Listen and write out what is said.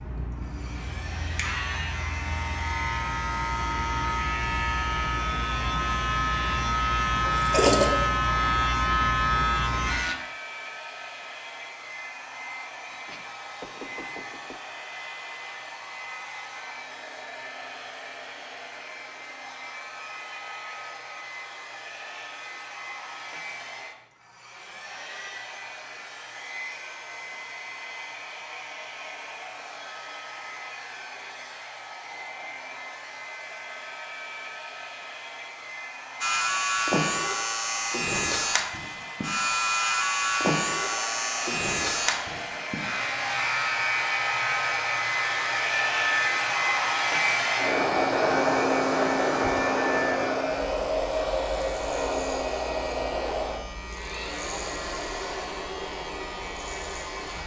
(no speech)